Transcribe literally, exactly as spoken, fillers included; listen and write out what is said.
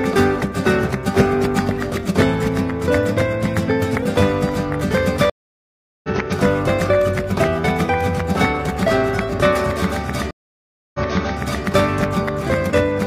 (no speech)